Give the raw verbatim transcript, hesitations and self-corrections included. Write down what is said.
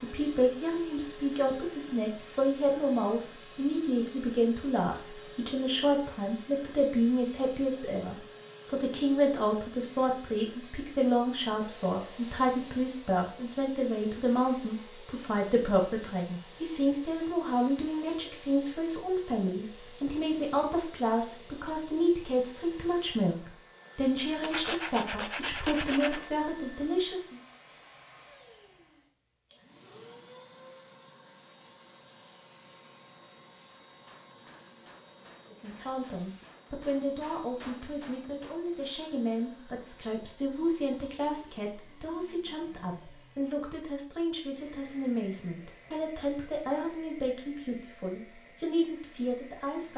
The people, hearing him speak out of his neck, for he had no mouth, immediately began to laugh, which in a short time led to their being as happy as ever. So the King went out to the sword tree and picked a long sharp sword, and tied it to his belt, and went away to the mountains to fight the Purple Dragon. He thinks there is no harm in doing magic things for his own family, and he made me out of glass because the meat cats drink too much milk." Then she arranged his supper, which proved a most varied and delicious company. But when the door opened to admit not only the Shaggy Man, but Scraps, the Woozy, and the Glass Cat, Dorothy jumped up and looked at her strange visitors in amazement, while attend to the ironing and baking beautifully. You needn't fear that I